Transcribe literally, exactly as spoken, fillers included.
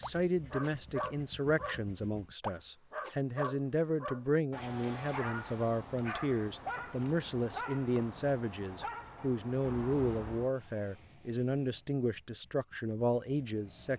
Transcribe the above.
incited domestic insurrections amongst us, and has endeavored to bring on the inhabitants of our frontiers the merciless Indian savages, whose known rule of warfare is an undistinguished destruction of all ages, sexes,